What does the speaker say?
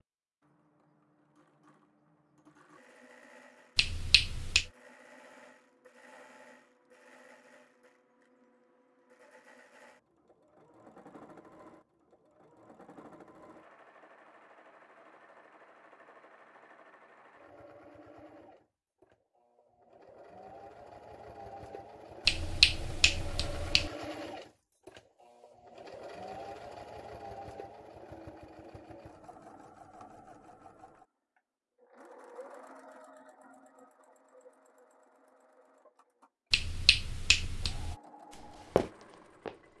(no speech)